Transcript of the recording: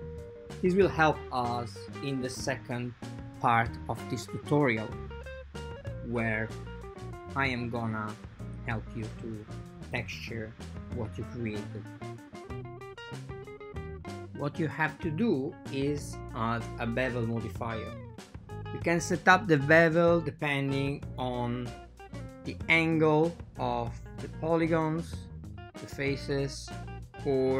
This will help us in the second part of this tutorial, where I am gonna help you to texture what you created. What you have to do is add a bevel modifier. You can set up the bevel depending on the angle of the polygons, the faces, or